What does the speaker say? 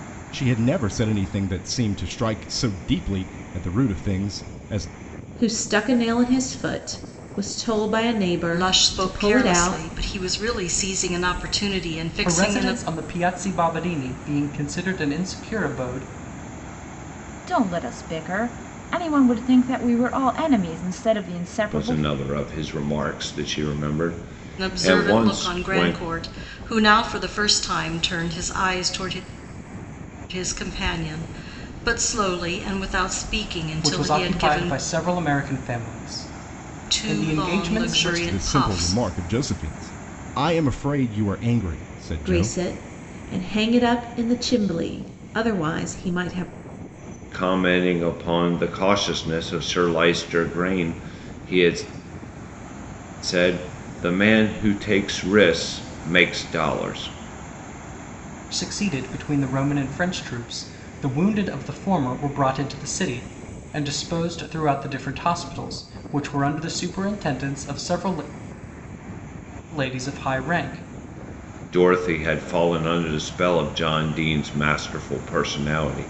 She had never said anything that seemed to strike so deeply at the root of things as "Who stuck a nail in his foot, was told by a neighbor Lush spoke to pull it out, but he was really seizing an opportunity and fixing a residence on the Piazzi Barberini being considered an insecure abode." Don't let us bicker. Anyone would think that we were all enemies instead of the inseparable. Was another of his remarks that she remembered. An observant look on Grandcourt, who now for the first time turned his eyes toward his companion, but slowly and without speaking until he had given by several American families. In the engagements, the simple remark of Josephine's. "I am afraid you are angry," said Joe. "Grease it and hang it up in the chimbley. Otherwise he might have..." Commenting upon the cautiousness of Sir Leicester Grane, he had said, "The man who takes risks makes dollars." Succeeded between the Roman and French troops, the wounded of the former were brought into the city and disposed throughout the different hospitals, which were under the superintendence of several ladies of high rank. Dorothy had fallen under the spell of John Dean's masterful personality.